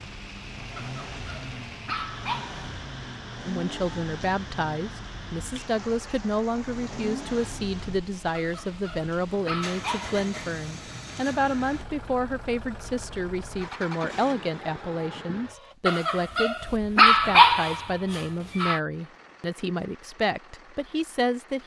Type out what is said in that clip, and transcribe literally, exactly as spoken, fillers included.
When children are baptized, Missus Douglas could no longer refuse to accede to the desires of the venerable inmates of Glenfern, and about a month before her favored sister received her more elegant appellations, the neglected twin was baptized by the name of Mary, as he might expect, but he says that